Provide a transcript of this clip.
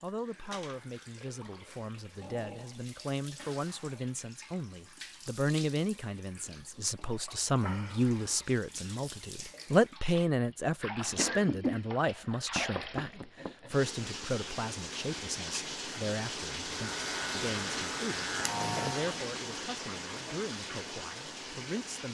Although the power of making visible the forms of the dead has been claimed for one sort of incense only, the burning of any kind of incense is supposed to summon viewless spirits in multitude. Let pain and its effort be suspended, and life must shrink back, first into protoplasmic shapelessness, thereafter into death. The game is concluded, and therefore it is customary during the Kokwai to rinse the